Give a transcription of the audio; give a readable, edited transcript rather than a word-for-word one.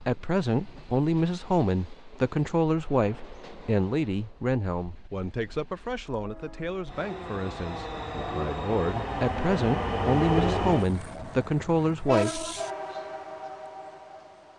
At present, only Mrs. Homan, the controller's wife, and Lady Rehnhelm. One takes up a fresh loan at the Taylor's Bank, for instance, replied Lord. At present, only Mrs. Homan, the controller's wife,